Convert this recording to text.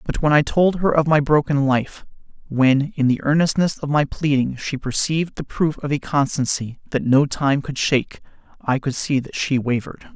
But when I told her of my broken life, when, in the earnestness of my pleading, she perceived the proof of a constancy that no time could shake, I could see that she wavered.